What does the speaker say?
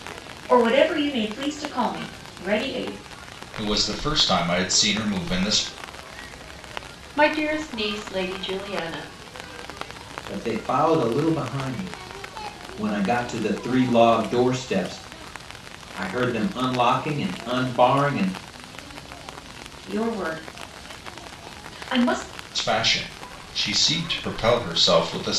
or whatever you may please to call me. Ready, Abe. It was the first time I had seen her move in this. My dearest niece, Lady Juliana. But they followed a little behind me. When I got to the 3 log doorsteps, I heard them unlocking and unbarring and... Your word. I must... Fashion. She seemed to propel herself with a